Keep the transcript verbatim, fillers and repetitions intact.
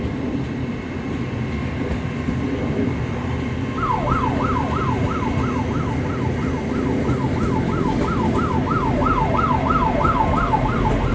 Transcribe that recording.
(no speech)